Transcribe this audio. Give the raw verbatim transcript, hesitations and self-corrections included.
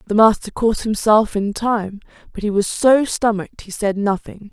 The master caught himself in time, but he was so stomached he said nothing.